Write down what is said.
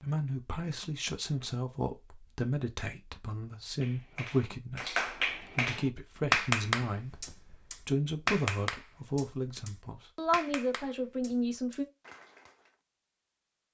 the man who piously shuts himself up to meditate upon the sin of wickedness and to keep it fresh in his mind, joins a brotherhood of awful examples. Allow me the pleasure of bringing you some food.